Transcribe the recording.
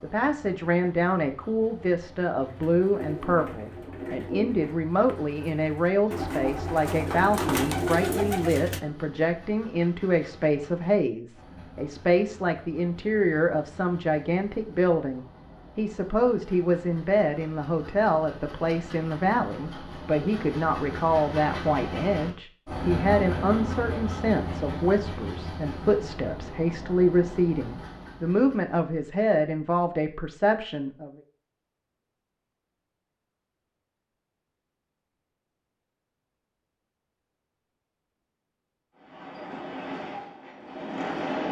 The passage ran down a cool vista of blue and purple and ended remotely in a railed space like a balcony brightly lit and projecting into a space of haze, a space like the interior of some gigantic building. He supposed he was in bed in the hotel at the place in the valley, but he could not recall that white edge. He had an uncertain sense of whispers and footsteps hastily receding. The movement of his head involved a perception of